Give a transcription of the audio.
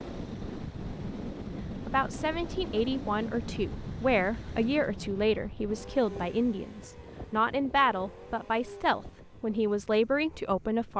About 1781 or 2, where, a year or 2 later, he was killed by Indians, not in battle, but by stealth, when he was laboring to open a farm.